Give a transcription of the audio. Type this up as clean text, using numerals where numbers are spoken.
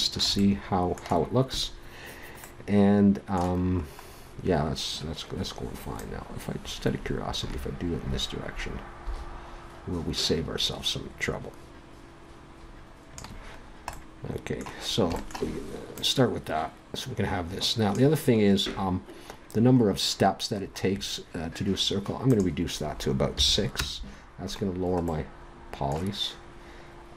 to see how it looks. And yeah, that's going fine now. If I just out of curiosity, if I do it in this direction, will we save ourselves some trouble? Okay, so we start with that, so we can have this. Now the other thing is the number of steps that it takes to do a circle. I'm going to reduce that to about 6. That's going to lower my polys.